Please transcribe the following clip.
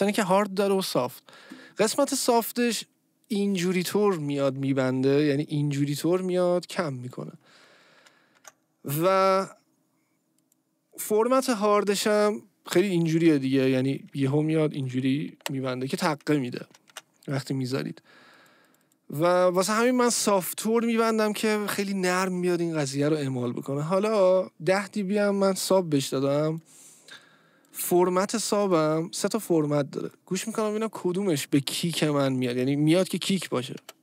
اینه که هارد داره و سافت. قسمت سافتش اینجوری طور میاد میبنده، یعنی اینجوری طور میاد کم میکنه و فرمت هاردش هم خیلی اینجوریه دیگه، یعنی یهو میاد اینجوری میبنده که تقه میده وقتی میذارید و واسه همین من سافت تور میبندم که خیلی نرم میاد این قضیه رو اعمال بکنه. حالا 10 دی هم من ساب بهش دادم. فرمت سابم 3 تا فرمت داره، گوش میکنم ببینم کدومش به کیک من میاد، یعنی میاد که کیک باشه.